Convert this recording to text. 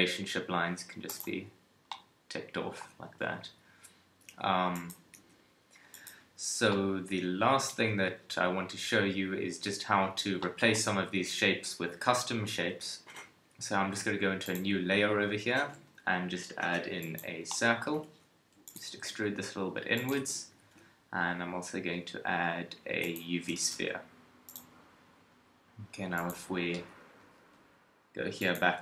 relationship lines can just be ticked off like that. So the last thing that I want to show you is just how to replace some of these shapes with custom shapes. So I'm just going to go into a new layer over here and just add in a circle. Just extrude this a little bit inwards, and I'm also going to add a UV sphere. Okay, now if we go here back